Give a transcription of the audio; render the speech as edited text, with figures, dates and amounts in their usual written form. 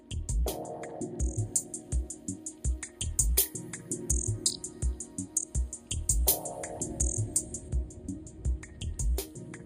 (no speech)